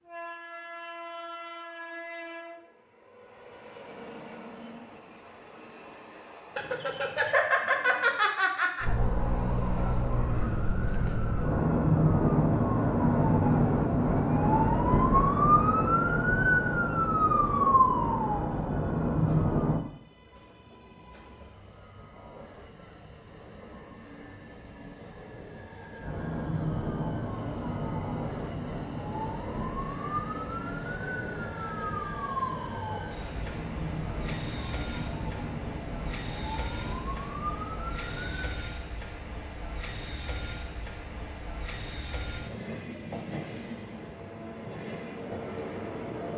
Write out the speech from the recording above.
(no speech)